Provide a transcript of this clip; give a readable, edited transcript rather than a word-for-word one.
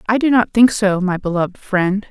I do not think so, my beloved friend.